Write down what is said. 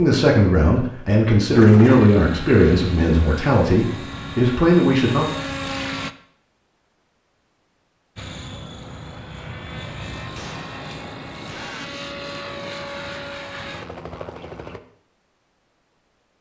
The second round, and considering merely our experience of men's mortality, it is plain that we should not...